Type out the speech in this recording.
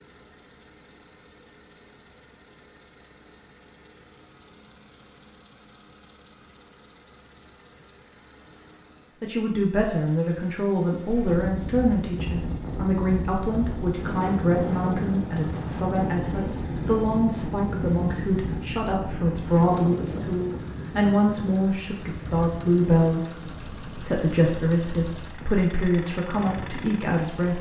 That you would do better under the control of an older and sterner teacher. On the green upland, which climbed Red Mountain at its southern aspect, the long spike of the monk's hood shot up from its broad rootless tube, and once more shook its dark blue bells, said the jester Aristius, putting periods for commas to eke out his breath.